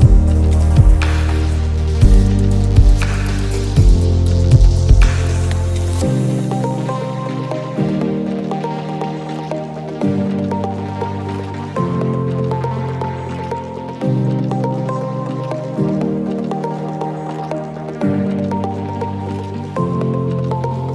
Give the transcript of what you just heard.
(no speech)